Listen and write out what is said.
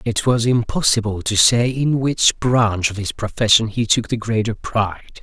It was impossible to say in which branch of his profession he took the greater pride.